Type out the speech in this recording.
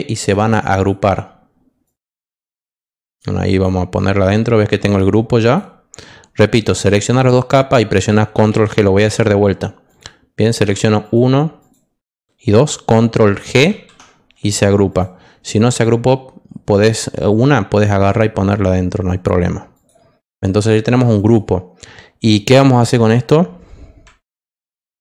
y se van a agrupar. Bueno, ahí vamos a ponerla adentro. Ves que tengo el grupo ya. Repito, selecciona las dos capas y presiona Control G. Lo voy a hacer de vuelta. Bien, selecciono 1 y 2. Control G y se agrupa. Si no se agrupó, puedes agarrar y ponerla adentro. No hay problema. Entonces ahí tenemos un grupo. ¿Y qué vamos a hacer con esto?